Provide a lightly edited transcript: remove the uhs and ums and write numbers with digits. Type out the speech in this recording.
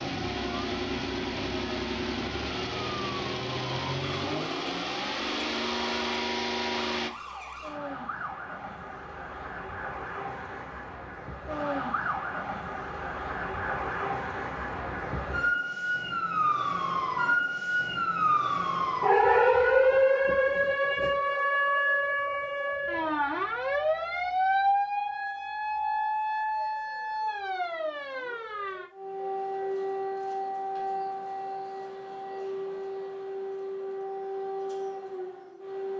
(no speech)